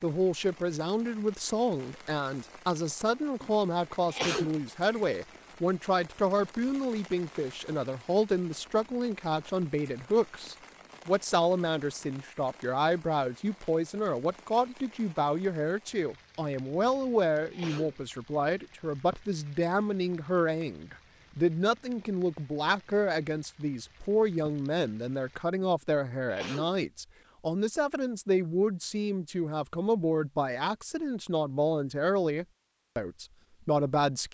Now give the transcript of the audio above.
The whole ship resounded with song, and, as a sudden calm had caused her to lose headway, one tried to harpoon the leaping fish, another halted the struggling catch on baited hooks. What salamander singed off your eyebrows, you poisoner? What god did you bow your hair to? I am well aware, Eumolpus replied, to rebut this damning harangue, that nothing can look blacker against these poor young men than their cutting off their hair at night. On this evidence they would seem to have come aboard by accident, not voluntarily. Not a bad scheme.